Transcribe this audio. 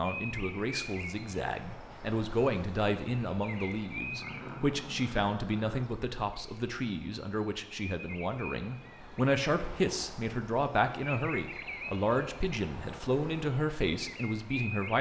out into a graceful zigzag, and was going to dive in among the leaves, which she found to be nothing but the tops of the trees under which she had been wandering, when a sharp hiss made her draw back in a hurry. A large pigeon had flown into her face and was beating her violently